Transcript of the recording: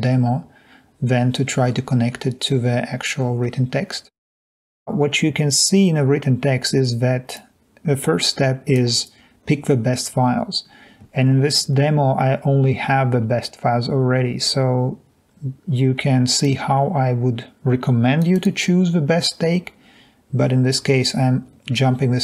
demo than to try to connect it to the actual written text. What you can see in a written text is that the first step is pick the best files. And in this demo, I only have the best files already. So you can see how I would recommend you to choose the best take. But in this case, I'm jumping this